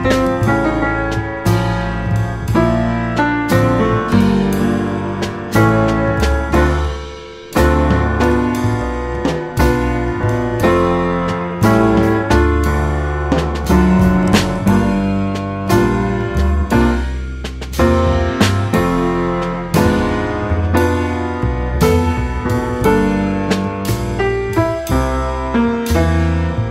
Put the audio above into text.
(no speech)